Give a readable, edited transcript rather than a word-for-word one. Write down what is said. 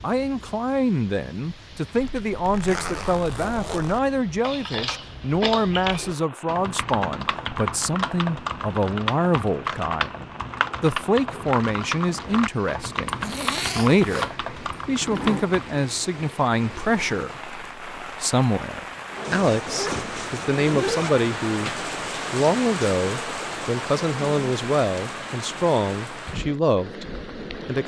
I incline, then, to think that the objects that fell at Bath were neither jellyfish nor masses of frog spawn, but something of a larval kind. The flake formation is interesting. Later, we shall think of it as signifying pressure somewhere. Alex is the name of somebody who, long ago, when Cousin Helen was well and strong, she loved and